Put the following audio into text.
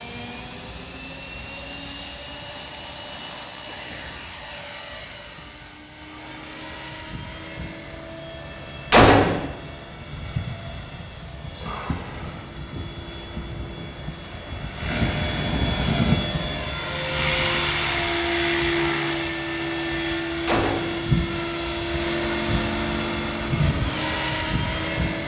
(no speech)